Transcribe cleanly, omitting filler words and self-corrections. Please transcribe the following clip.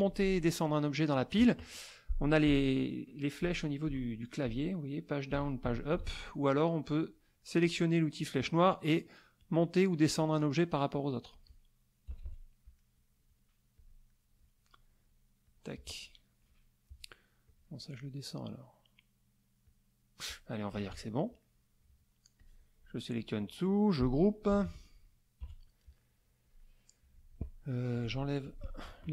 monter et descendre un objet dans la pile, on a les flèches au niveau du clavier, vous voyez, page down, page up, ou alors on peut sélectionner l'outil flèche noire et monter ou descendre un objet par rapport aux autres. Tac. Bon, ça je le descends alors. Allez, on va dire que c'est bon. Je sélectionne dessous, je groupe. J'enlève